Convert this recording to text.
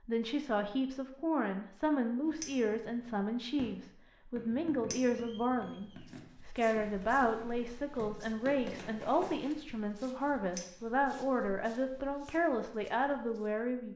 Then she saw heaps of corn, some in loose ears and some in sheaves, with mingled ears of barley. Scattered about lay sickles and rakes and all the instruments of harvest, without order, as if thrown carelessly out of the wary